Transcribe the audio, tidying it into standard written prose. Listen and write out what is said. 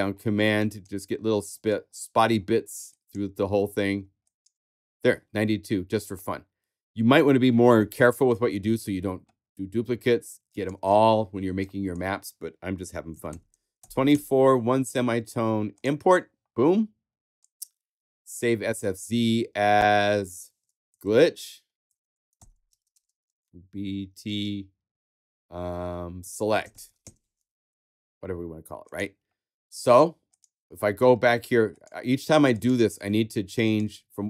on command to just get little spotty bits through the whole thing. There, 92, just for fun. You might want to be more careful with what you do so you don't do duplicates. Get them all when you're making your maps, but I'm just having fun. 24, 1 semitone, import, boom. Save SFZ as glitch. BT select. Whatever we want to call it, right? So if I go back here, each time I do this, I need to change from